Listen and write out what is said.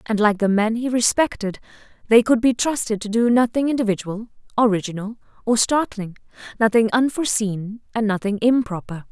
and like the men he respected, they could be trusted to do nothing individual, original, or startling, nothing unforeseen, and nothing improper.